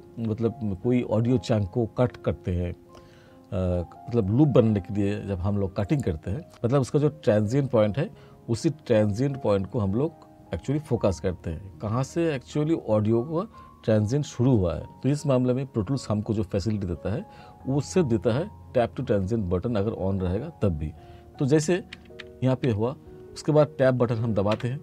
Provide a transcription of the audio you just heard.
मतलब कोई audio chunk को कट करते हैं, मतलब लूप बनने के लिए जब हम लोग कटिंग करते हैं, मतलब उसका जो ट्रांजिएंट पॉइंट है उसी ट्रांजिएंट पॉइंट को हम लोग एक्चुअली फोकस करते हैं, कहाँ से एक्चुअली ऑडियो का ट्रांजिएंट शुरू हुआ है। तो इस मामले में प्रो टूल्स हमको जो फैसिलिटी देता है वो सिर्फ देता है टैप टू ट्रांजिएंट बटन अगर ऑन रहेगा तब भी। तो जैसे यहाँ पे हुआ, उसके बाद टैप बटन हम दबाते हैं